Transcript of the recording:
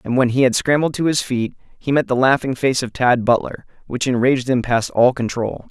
and when he had scrambled to his feet, he met the laughing face of Tad Butler, which enraged him past all control.